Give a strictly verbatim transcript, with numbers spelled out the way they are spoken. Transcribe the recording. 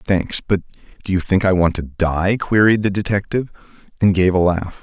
Thanks, but do you think I want to die? Queried the detective, and gave a laugh.